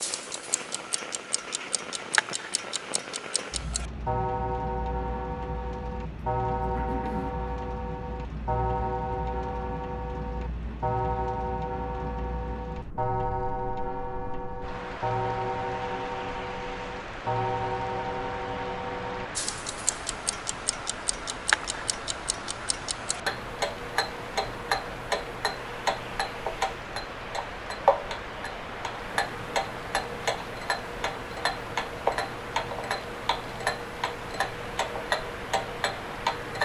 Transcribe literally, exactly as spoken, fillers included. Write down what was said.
(no speech)